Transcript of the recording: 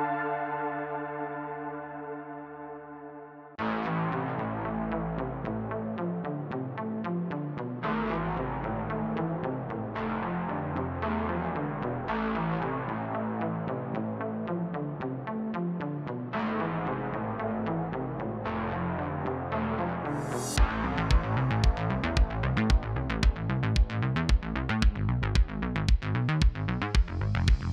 (no speech)